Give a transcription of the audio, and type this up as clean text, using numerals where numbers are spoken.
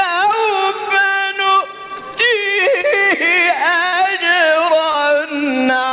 (no speech)